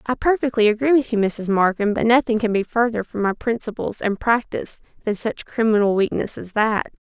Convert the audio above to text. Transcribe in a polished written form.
I perfectly agree with you, Mrs. Markham, but nothing can be further from my principles and practice than such criminal weakness as that.